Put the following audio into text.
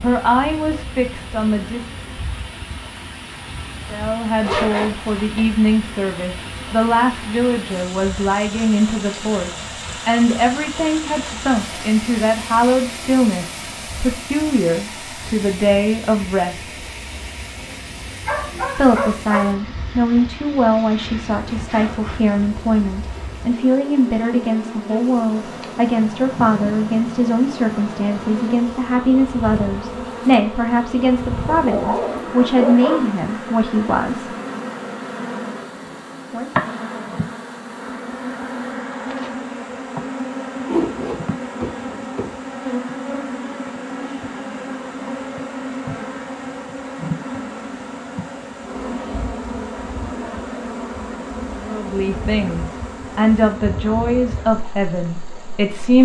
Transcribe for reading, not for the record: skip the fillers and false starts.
Her eye was fixed on the distant bell had tolled for the evening service. The last villager was lagging into the porch, and everything had sunk into that hallowed stillness peculiar to the day of rest. Philip was silent, knowing too well why she sought to stifle fear and employment, and feeling embittered against the whole world, against her father, against his own circumstances, against the happiness of others, nay, perhaps against the Providence which had made him what he was. Worldly things, and of the joys of heaven, it seemed